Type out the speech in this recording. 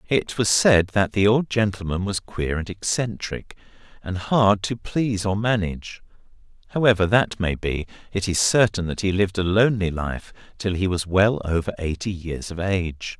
It was said that the old gentleman was queer and eccentric, and hard to please or manage. However that may be, it is certain that he lived a lonely life till he was well over 80 years of age.